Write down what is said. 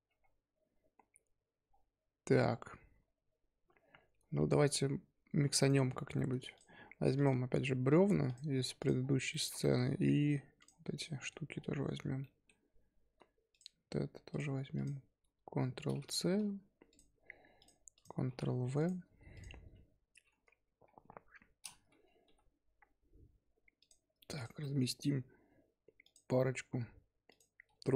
Так. Ну, давайте миксанем как-нибудь. Возьмем, опять же, бревна из предыдущей сцены. И вот эти штуки тоже возьмем. Вот это тоже возьмем. Ctrl-C. Ctrl-V. Так, разместим парочку